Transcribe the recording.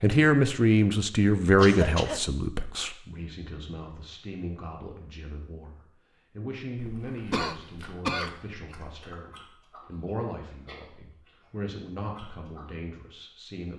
And here Mr. Eames was to your very good health, said Lupex, raising to his mouth a steaming goblet of gin and water, and wishing you many years to enjoy your official prosperity, and more life in Milwaukee, whereas it would not become more dangerous, seeing that